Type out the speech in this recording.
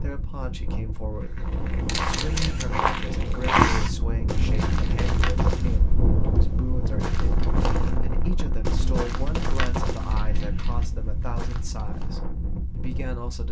Thereupon she came forward, swinging her fingers in gracefully swaying the shape of the hand of the king, whose boons are hidden, and each of them stole one glance of the eyes that cost them 1,000 sighs. He began also to